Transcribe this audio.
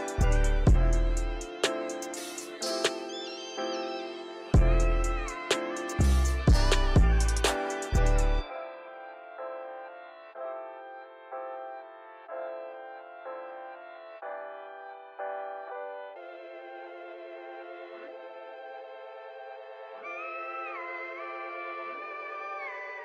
(no speech)